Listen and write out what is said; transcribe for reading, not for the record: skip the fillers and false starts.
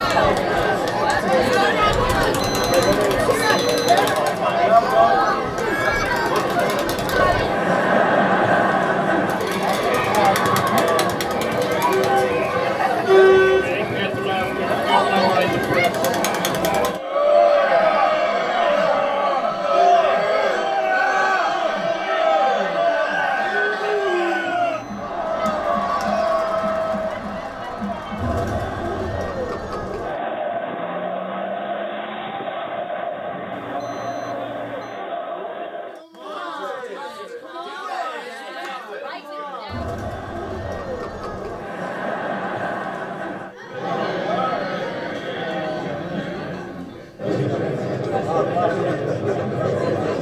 (no speech)